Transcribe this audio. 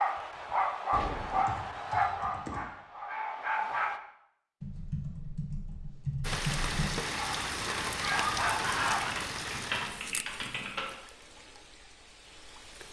(no speech)